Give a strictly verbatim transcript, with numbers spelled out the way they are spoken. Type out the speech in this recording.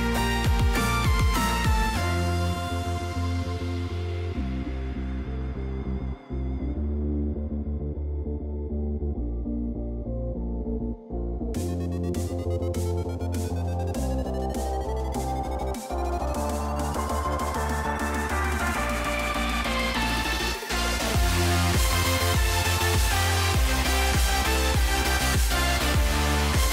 (no speech)